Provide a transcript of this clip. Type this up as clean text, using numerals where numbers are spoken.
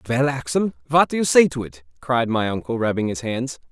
"Well, Axel, what do you say to it?" cried my uncle, rubbing his hands.